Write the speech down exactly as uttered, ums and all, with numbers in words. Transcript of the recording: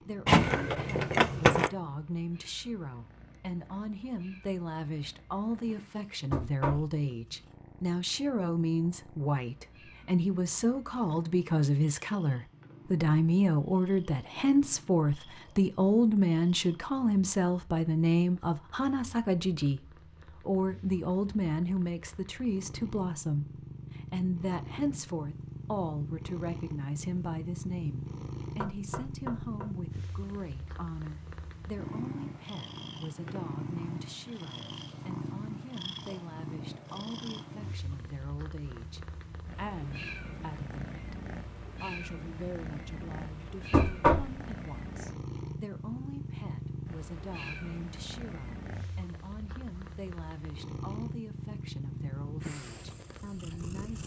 Their only pet was a dog named Shiro, and on him they lavished all the affection of their old age. Now Shiro means white, and he was so called because of his color. The daimyo ordered that henceforth the old man should call himself by the name of Hanasaka Jiji, or the old man who makes the trees to blossom, and that henceforth all were to recognize him by this name. And he sent him home with great honor. Their only pet was a dog named Shiro, and on him they lavished all the affection of their old age. And, added the knight, I shall be very much obliged if you will come at once. Their only pet was a dog named Shiro, and on him they lavished all the affection of their old age. Found a nice